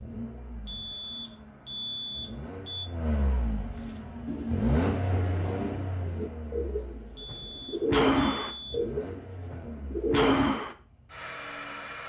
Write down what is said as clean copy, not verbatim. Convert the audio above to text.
(no speech)